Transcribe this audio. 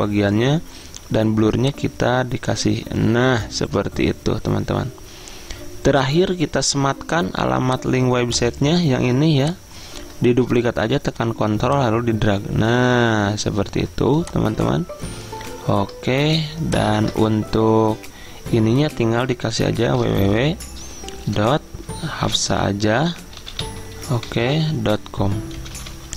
bagiannya, dan blurnya kita dikasih. Nah, seperti itu teman-teman. Terakhir kita sematkan alamat link websitenya yang ini ya. Diduplikat aja, tekan Ctrl lalu di drag. Nah, seperti itu teman-teman. Oke, dan untuk ininya tinggal dikasih aja www.hafsa aja. Oke, .com.